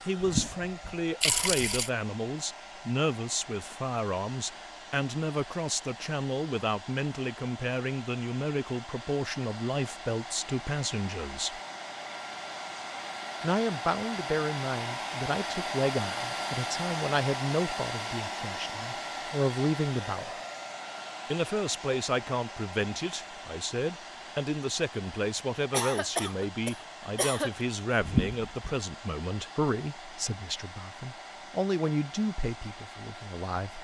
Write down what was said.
He was frankly afraid of animals, nervous with firearms, and never crossed the channel without mentally comparing the numerical proportion of life belts to passengers. And I am bound to bear in mind that I took leg iron at a time when I had no thought of being functional, or of leaving the bower. In the first place, I can't prevent it, I said, and in the second place, whatever else he may be, I doubt if he's ravening at the present moment. Hurry, said Mr. Boffin. Only when you do pay people for looking alive